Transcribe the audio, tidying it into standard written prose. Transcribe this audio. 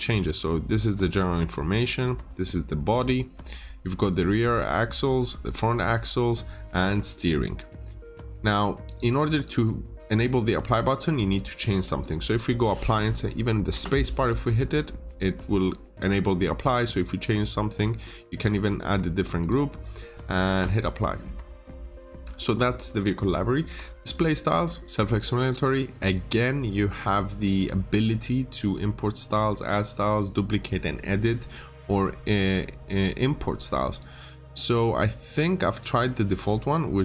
changes. So this is the general information, this is the body, you've got the rear axles, the front axles, and steering. Now, in order to enable the apply button, you need to change something. So if we go appliance, even the space bar, if we hit it, it will enable the apply. So if you change something, you can even add a different group and hit apply. So that's the vehicle library. Display styles, self-explanatory. Again, you have the ability to import styles, add styles, duplicate and edit, or import styles. So I think I've tried the default one, which